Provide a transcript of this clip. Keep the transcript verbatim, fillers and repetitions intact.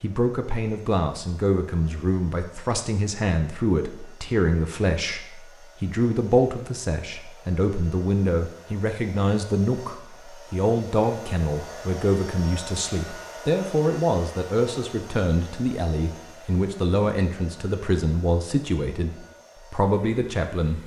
He broke a pane of glass in Govardhan's room by thrusting his hand through it, tearing the flesh. He drew the bolt of the sash and opened the window. He recognized the nook, the old dog kennel where Govardhan used to sleep. Therefore it was that Ursus returned to the alley in which the lower entrance to the prison was situated. Probably the chaplain,